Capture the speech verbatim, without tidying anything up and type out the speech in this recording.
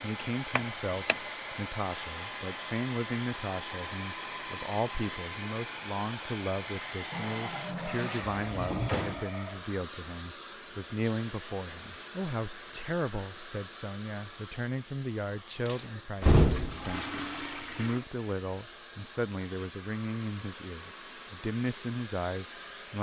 He came to himself Natasha, but same living Natasha, whom of all people he most longed to love with this new, pure divine love that had been revealed to him, was kneeling before him. "Oh, how terrible," said Sonia, returning from the yard chilled and frightened to his senses. He moved a little, and suddenly there was a ringing in his ears, a dimness in his eyes,